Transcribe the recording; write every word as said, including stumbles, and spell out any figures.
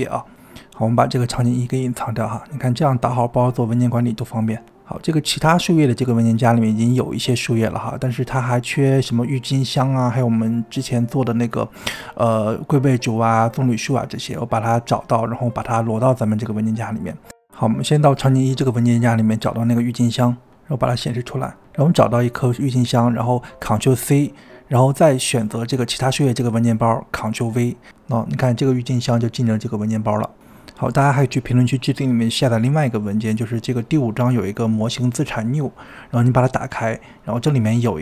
啊。好，我们把这个场景一给隐藏掉哈。你看这样打好包做文件管理多方便。好，这个其他数页的这个文件夹里面已经有一些数页了哈，但是它还缺什么郁金香啊，还有我们之前做的那个呃龟背竹啊、棕榈树啊这些，我把它找到，然后把它挪到咱们这个文件夹里面。好，我们先到场景一这个文件夹里面找到那个郁金香，然后把它显示出来，然后我们找到一颗郁金香，然后 Ctrl C， 然后再选择这个其他数页这个文件包 Ctrl V， 哦，你看这个郁金香就进了这个文件包了。好，大家还可以去评论区置顶里面下载另外一个文件，就是这个第五章有一个模型资产 new， 然后你把它打开，然后这里面有